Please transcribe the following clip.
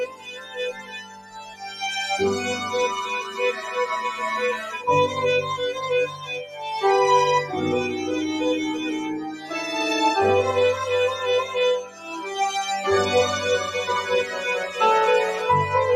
(no speech)